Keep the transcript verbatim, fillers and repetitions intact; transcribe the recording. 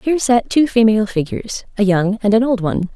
Here's set two female figures, a young and an old one.